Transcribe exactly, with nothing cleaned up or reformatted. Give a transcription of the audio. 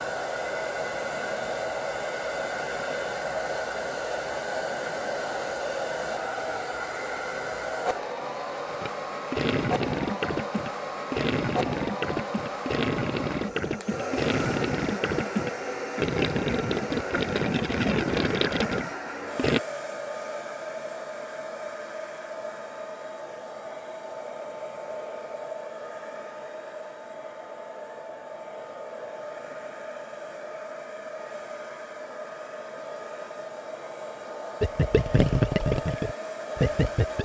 (no speech)